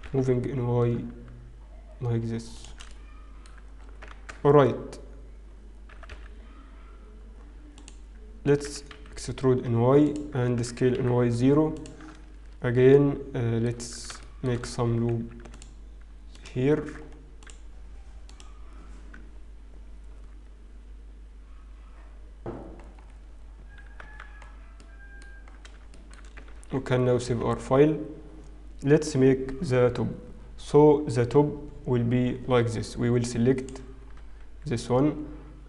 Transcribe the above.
moving in y like this. Alright, let's extrude in y and scale in y 0. Again, let's make some loop here. We can now save our file. Let's make the top. So the top will be like this. We will select this one